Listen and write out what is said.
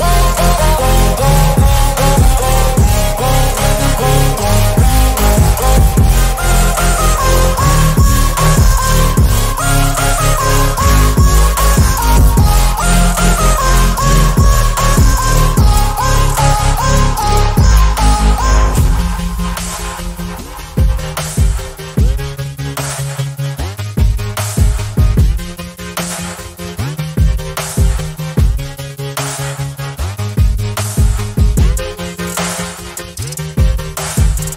(no speech)